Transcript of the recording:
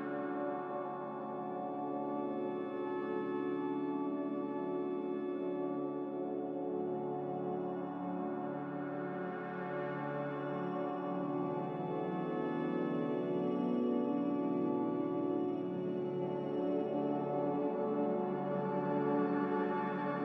(no speech)